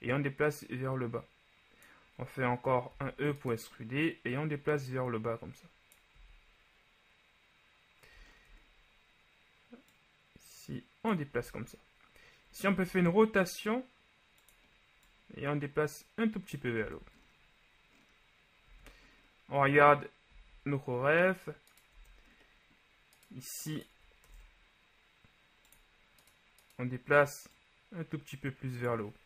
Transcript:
et on déplace vers le bas. On fait encore un E pour extruder et on déplace vers le bas comme ça. Ici, on déplace comme ça. Si on peut faire une rotation et on déplace un tout petit peu vers le haut. On regarde notre rêve. Ici, on déplace un tout petit peu plus vers le haut.